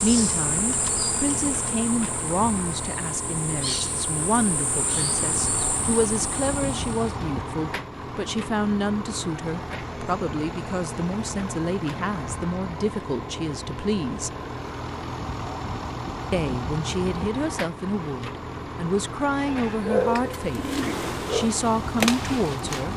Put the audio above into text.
Meantime, princes came in throngs to ask in marriage this wonderful princess, who was as clever as she was beautiful, but she found none to suit her, probably because the more sense a lady has, the more difficult she is to please. One day, when she had hid herself in a wood and was crying over her hard fate, she saw coming towards her